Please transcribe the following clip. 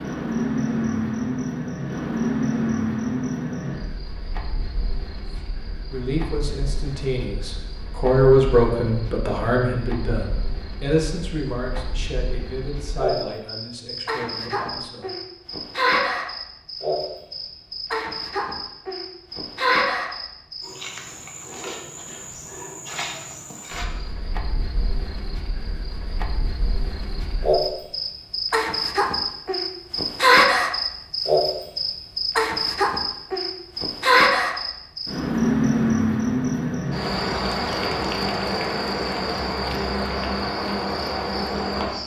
Relief was instantaneous. Corner was broken, but the harm had been done. Edison's remarks shed a vivid sidelight on this extraordinary episode.